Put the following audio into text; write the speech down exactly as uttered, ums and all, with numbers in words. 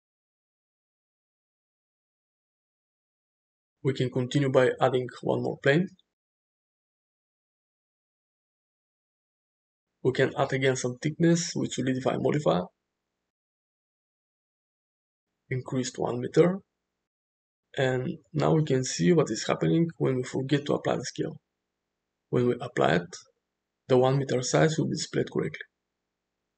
We can continue by adding one more plane. We can add again some thickness with Solidify modifier. Increased one meter. And now we can see what is happening when we forget to apply the scale. When we apply it, the one meter size will be displayed correctly.